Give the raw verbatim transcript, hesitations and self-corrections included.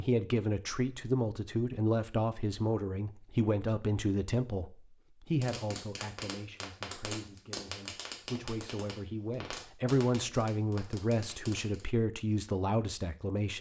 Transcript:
he had given a treat to the multitude and left off his motoring, he went up into the temple. He had also acclamations and praises given him, which way soever he went, everyone striving with the rest who should appear to use the loudest acclamation.